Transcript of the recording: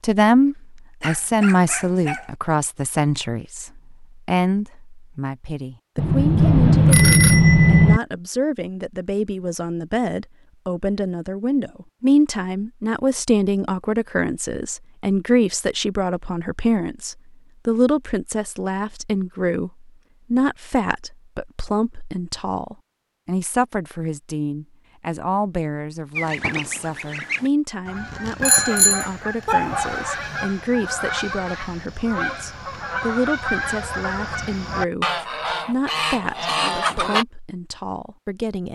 To them, I send my salute across the centuries, and my pity. The queen came into the room, and not observing that the baby was on the bed, opened another window. Meantime, notwithstanding awkward occurrences, and griefs that she brought upon her parents, the little princess laughed and grew, not fat, but plump and tall. And he suffered for his deed, as all bearers of light must suffer. Meantime, notwithstanding awkward occurrences, and griefs that she brought upon her parents, the little princess laughed and grew, not fat, but plump and tall, forgetting